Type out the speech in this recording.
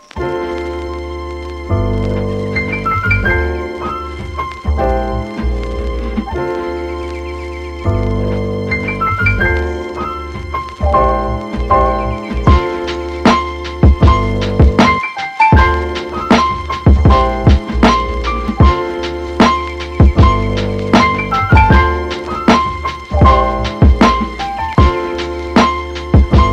(no speech)